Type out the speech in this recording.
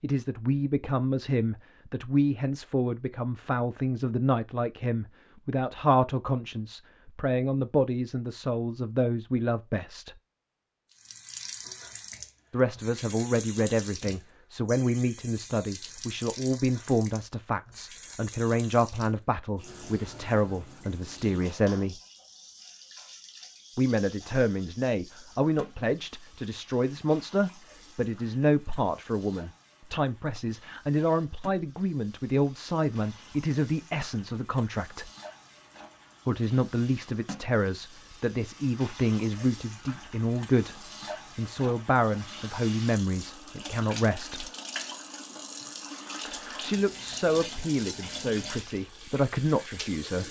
It is that we become as him, that we henceforward become foul things of the night like him, without heart or conscience, preying on the bodies and the souls of those we love best. The rest of us have already read everything, so when we meet in the study we shall all be informed as to facts, and can arrange our plan of battle with this terrible and mysterious enemy. We men are determined, nay, are we not pledged to destroy this monster? But it is no part for a woman. Time presses, and in our implied agreement with the old Scytheman it is of the essence of the contract. For it is not the least of its terrors that this evil thing is rooted deep in all good, in soil barren of holy memories that cannot rest. She looked so appealing and so pretty that I could not refuse her.